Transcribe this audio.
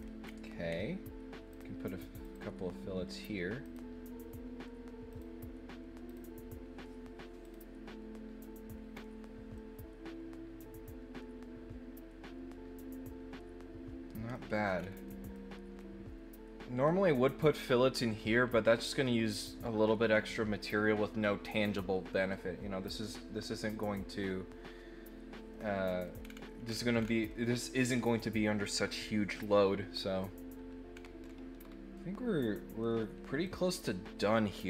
Okay, we can put a couple of fillets here. Not bad. Normally I would put fillets in here, but that's just going to use a little bit extra material with no tangible benefit. You know, this isn't going to this isn't going to be under such huge load. So I think we're pretty close to done here.